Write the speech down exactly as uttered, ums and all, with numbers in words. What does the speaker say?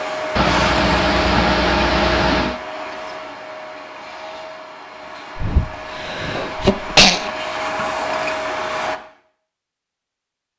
(no speech)